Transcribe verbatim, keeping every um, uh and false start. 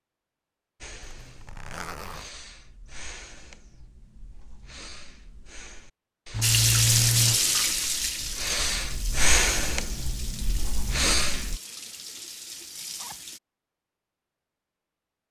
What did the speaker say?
(no speech)